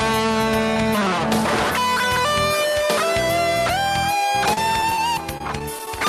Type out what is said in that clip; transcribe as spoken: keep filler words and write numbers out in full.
(no speech)